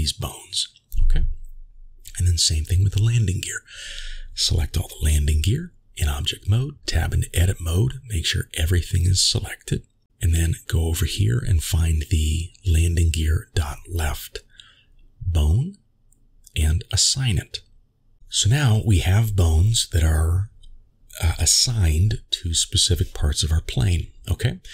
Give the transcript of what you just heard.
these bones. Okay? And then same thing with the landing gear. Select all the landing gear in object mode, tab into edit mode, make sure everything is selected, and then go over here and find the landing gear.left bone and assign it. So now we have bones that are assigned to specific parts of our plane. Okay?